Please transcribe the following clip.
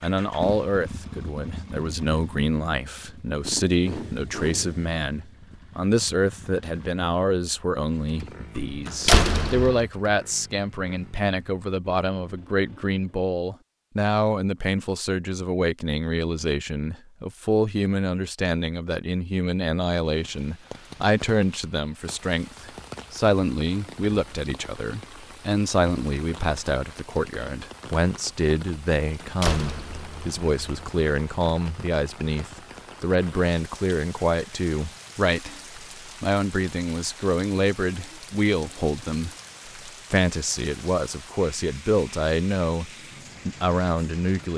And on all Earth, Goodwood, there was no green life, no city, no trace of man. On this Earth that had been ours were only these. They were like rats scampering in panic over the bottom of a great green bowl. Now, in the painful surges of awakening realization, of full human understanding of that inhuman annihilation, I turned to them for strength. Silently, we looked at each other, and silently we passed out of the courtyard. Whence did they come? His voice was clear and calm, the eyes beneath. The red brand clear and quiet too. Right. My own breathing was growing labored. We'll hold them. Fantasy it was, of course, yet built, I know, around a nucleus.